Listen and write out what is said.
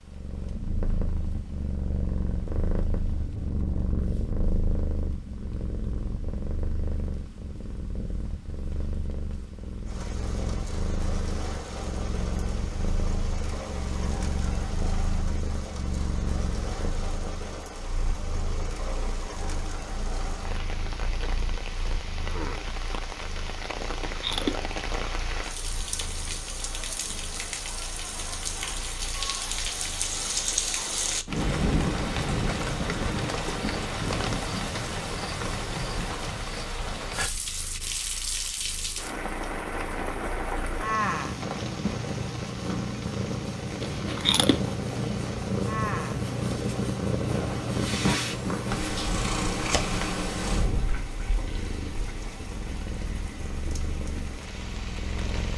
(no speech)